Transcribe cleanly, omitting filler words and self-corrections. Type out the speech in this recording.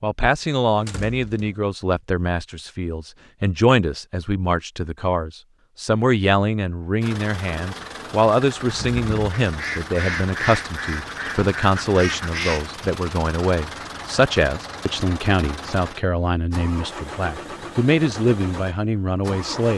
While passing along, many of the Negroes left their masters' fields and joined us as we marched to the cars. Some were yelling and wringing their hands, while others were singing little hymns that they had been accustomed to for the consolation of those that were going away, such as Richland County, South Carolina, named Mr. Black, who made his living by hunting runaway slaves.